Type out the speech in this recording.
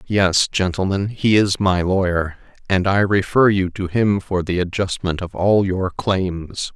Yes, gentlemen, he is my lawyer, and I refer you to him for the adjustment of all your claims.